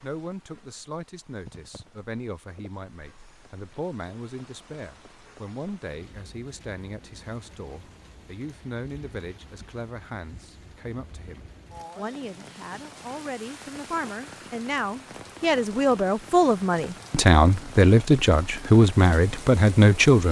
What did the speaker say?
No one took the slightest notice of any offer he might make, and the poor man was in despair, when one day, as he was standing at his house door, a youth known in the village as Clever Hans came up to him. One he had already from the farmer, and now he had his wheelbarrow full of money. In town there lived a judge who was married but had no children.